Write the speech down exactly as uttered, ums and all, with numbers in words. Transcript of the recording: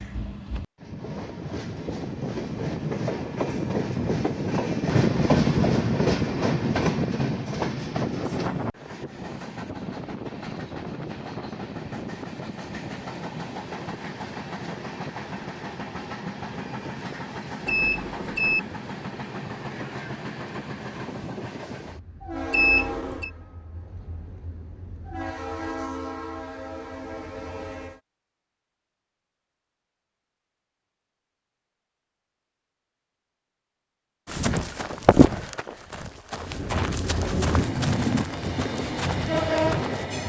(no speech)